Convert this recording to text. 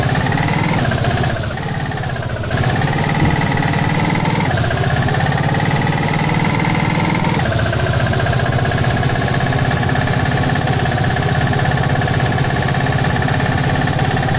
(no speech)